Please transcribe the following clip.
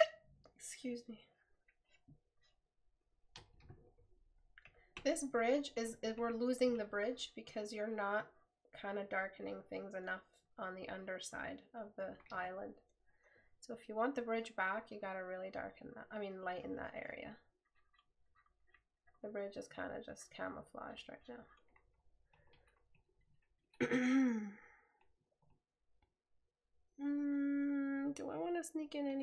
Excuse me. This bridge is we're losing the bridge because you're not kind of darkening things enough on the underside of the island. So if you want the bridge back, you gotta really darken that, I mean lighten that area. The bridge is kind of just camouflaged right now. Do I want to sneak in any